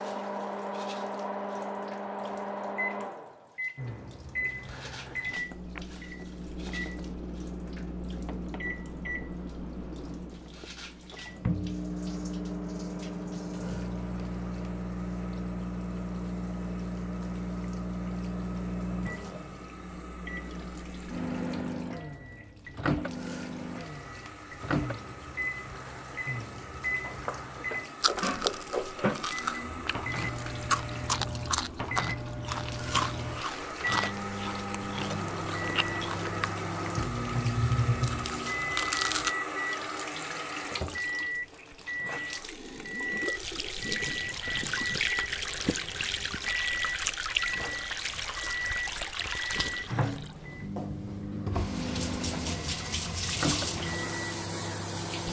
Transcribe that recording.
(no speech)